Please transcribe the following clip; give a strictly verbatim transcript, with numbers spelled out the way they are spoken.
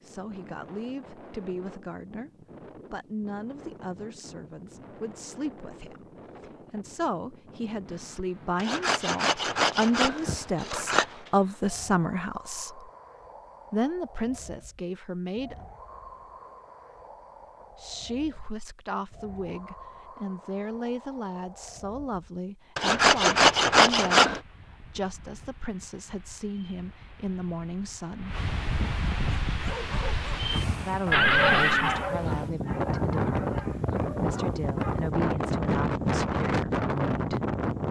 So he got leave to be with the gardener, but none of the other servants would sleep with him. And so he had to sleep by himself under the steps of the summer house. Then the princess gave her maid. She whisked off the wig, and there lay the lad, so lovely and white and red, just as the princess had seen him in the morning sun. That alone encouraged Mister Carlyle to go to the door. Mister Dill, in obedience to a nod of the superior, moved.